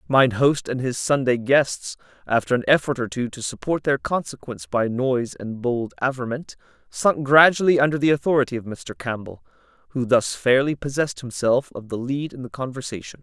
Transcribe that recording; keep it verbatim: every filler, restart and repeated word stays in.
Mine host and his Sunday guests, after an effort or two to support their consequence by noise and bold averment, sunk gradually under the authority of Mister Campbell, who thus fairly possessed himself of the lead in the conversation.